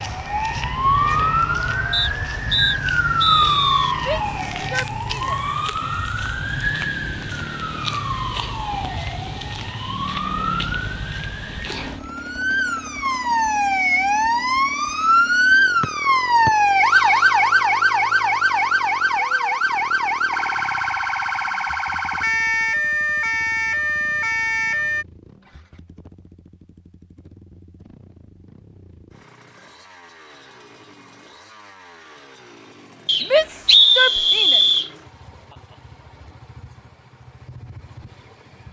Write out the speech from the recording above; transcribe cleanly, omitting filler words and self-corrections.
Mr. Penis.